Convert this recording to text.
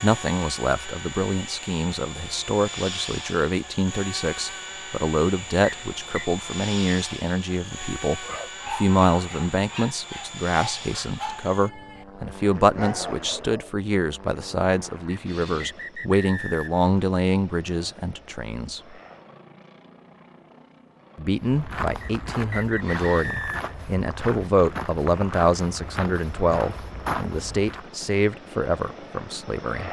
Nothing was left of the brilliant schemes of the historic legislature of 1836 but a load of debt which crippled for many years the energy of the people, a few miles of embankments which the grass hastened to cover, and a few abutments which stood for years by the sides of leafy rivers, waiting for their long-delaying bridges and trains. Beaten by 1,800 majority, in a total vote of 11,612, and the state saved forever from slavery.